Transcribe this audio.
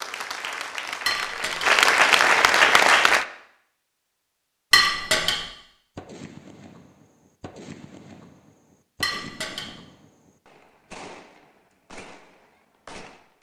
(no speech)